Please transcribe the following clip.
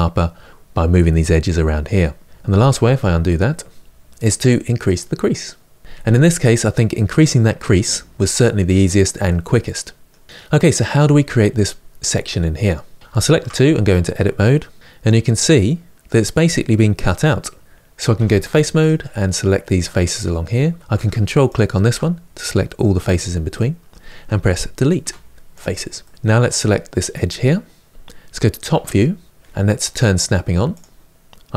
by moving these edges around here. And the last way, if I undo that, is to increase the crease. And in this case, I think increasing that crease was certainly the easiest and quickest. Okay, so how do we create this section in here? I'll select the two and go into edit mode, and you can see that it's basically been cut out. So I can go to face mode and select these faces along here. I can control click on this one to select all the faces in between and press delete faces. Now let's select this edge here. Let's go to top view and let's turn snapping on.